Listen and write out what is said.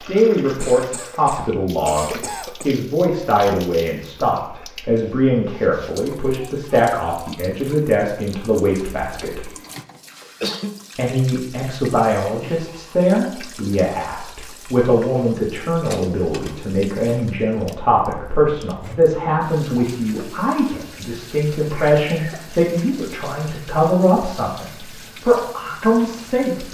Jamie reports hospital log. His voice died away and stopped as Brian carefully pushed the stack off the edge of the desk into the wastebasket. Any exobiologists there? Leah asked, with a woman's eternal ability to make any general topic personal. This happens with you. I get the distinct impression that you were trying to cover up something. For Occam's sake,